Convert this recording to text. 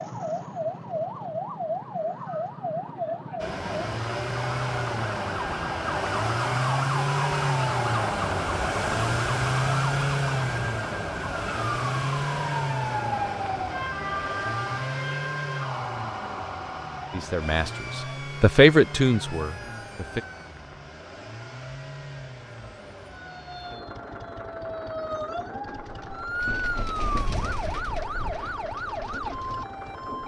Their masters. The favorite tunes were the